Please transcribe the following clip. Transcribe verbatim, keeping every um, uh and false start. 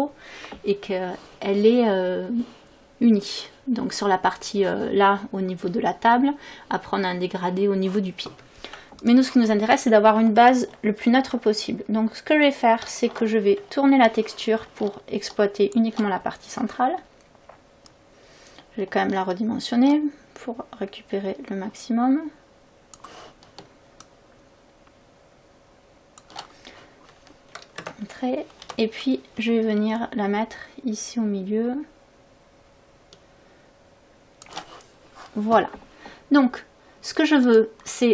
et qu'elle est euh, unie. Donc sur la partie euh, là, au niveau de la table, après on a un dégradé au niveau du pied. Mais nous, ce qui nous intéresse, c'est d'avoir une base le plus neutre possible. Donc ce que je vais faire, c'est que je vais tourner la texture pour exploiter uniquement la partie centrale. Je vais quand même la redimensionner pour récupérer le maximum. Et puis je vais venir la mettre ici au milieu. Voilà. Donc ce que je veux, c'est